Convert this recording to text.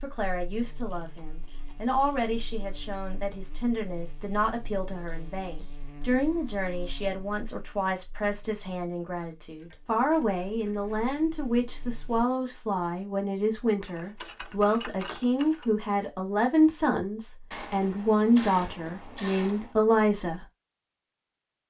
for Clara used to love him, and already she had shown that his tenderness did not appeal to her in vain. During the journey she had once or twice pressed his hand in gratitude. Far away in the land to which the swallows fly when it is winter dwelt a king who had 11 sons and 1 daughter named Eliza.